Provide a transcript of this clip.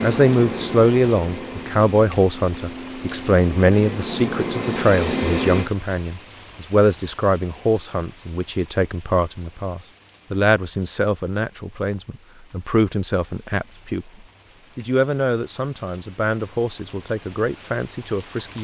As they moved slowly along, the cowboy horse hunter explained many of the secrets of the trail to his young companion, as well as describing horse hunts in which he had taken part in the past. The lad was himself a natural plainsman, and proved himself an apt pupil. "Did you ever know that sometimes a band of horses will take a great fancy to a frisky